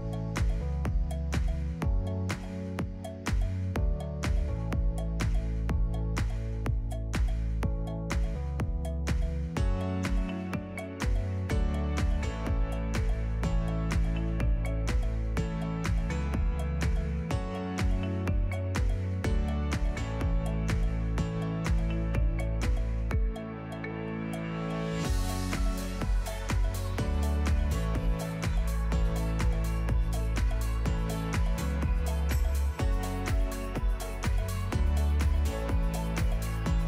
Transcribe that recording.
(no speech)